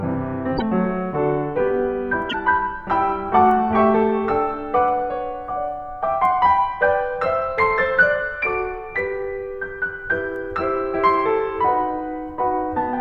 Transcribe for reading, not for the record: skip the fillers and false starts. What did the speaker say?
(no speech)